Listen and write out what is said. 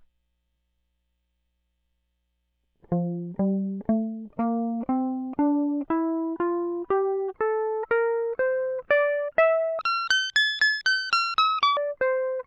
(no speech)